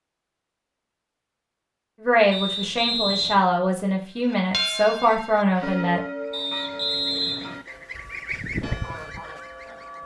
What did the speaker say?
The grave, which was shamefully shallow, was in a few minutes so far thrown open that